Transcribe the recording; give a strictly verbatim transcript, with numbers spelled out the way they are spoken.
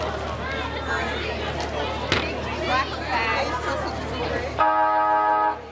(no speech)